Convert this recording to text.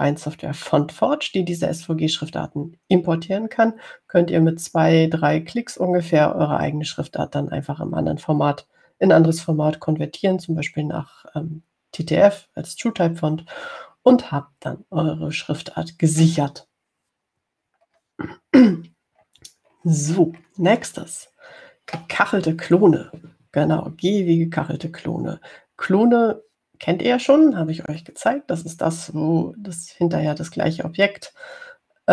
Client-Software FontForge, die diese SVG-Schriftarten importieren kann, könnt ihr mit 2, 3 Klicks ungefähr eure eigene Schriftart dann einfach in ein anderes Format konvertieren, zum Beispiel nach TTF als TrueType-Font, und habt dann eure Schriftart gesichert. So, nächstes. Gekachelte Klone. Genau, G wie gekachelte Klone. Klone kennt ihr ja schon, habe ich euch gezeigt. Das ist das, wo das hinterher das gleiche Objekt